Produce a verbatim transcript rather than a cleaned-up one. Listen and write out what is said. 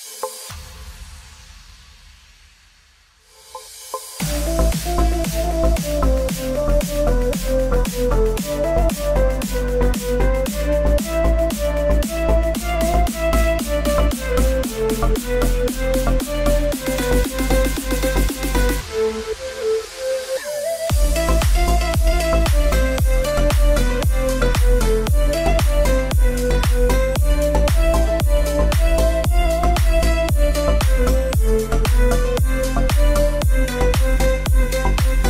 (no speech)